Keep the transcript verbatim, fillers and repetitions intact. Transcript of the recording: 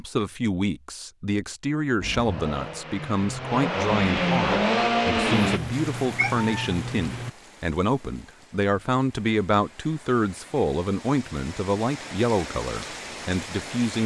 of a few weeks, the exterior shell of the nuts becomes quite dry and hard and assumes a beautiful carnation tint, and when opened, they are found to be about two-thirds full of an ointment of a light yellow color and diffusing